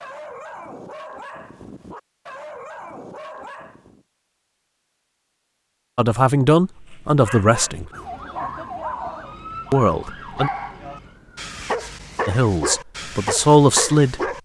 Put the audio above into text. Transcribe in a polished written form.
Of having done, and of the resting world, and the hills, but the soul of Slid